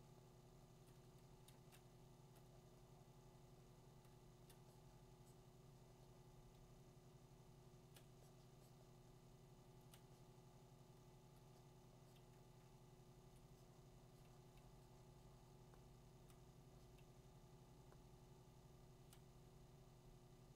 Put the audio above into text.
(no speech)